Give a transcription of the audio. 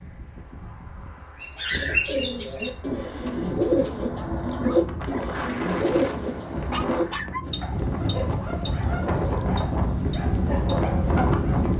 (no speech)